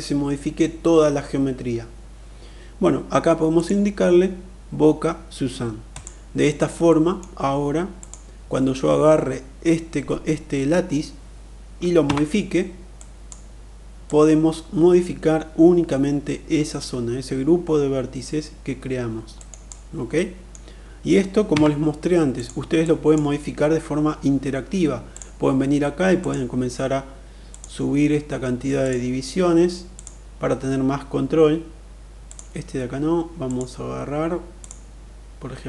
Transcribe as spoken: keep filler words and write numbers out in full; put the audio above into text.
se modifique toda la geometría. Bueno, acá podemos indicarle Boca Susan. De esta forma, ahora, cuando yo agarre este, este látiz y lo modifique, podemos modificar únicamente esa zona, ese grupo de vértices que creamos. ¿Ok? Y esto, como les mostré antes, ustedes lo pueden modificar de forma interactiva. Pueden venir acá y pueden comenzar a subir esta cantidad de divisiones para tener más control. Este de acá no, vamos a agarrar, por ejemplo,